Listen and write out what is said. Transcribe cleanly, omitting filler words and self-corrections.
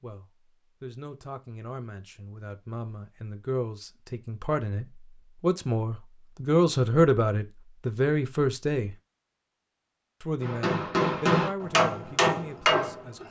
Well, there's no talking in our mansion without Mamma and the girls taking part in it. What's more, the girls had heard about it the very first day. Trustworthy man, that if I were to go, he'd give me a place as